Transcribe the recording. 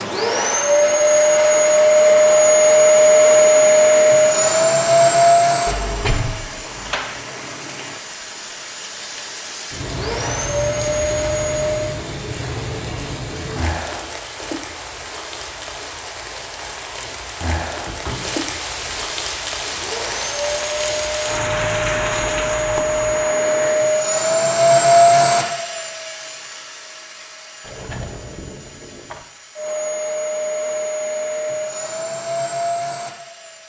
(no speech)